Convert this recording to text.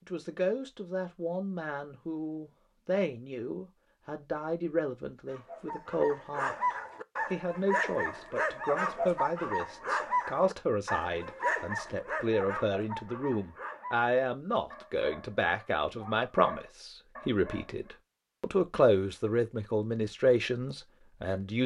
It was the ghost of that one man who, they knew, had died irrelevantly with a cold heart. He had no choice but to grasp her by the wrists, cast her aside, and step clear of her into the room. "I am not going to back out of my promise," he repeated. To a close the rhythmical ministrations, and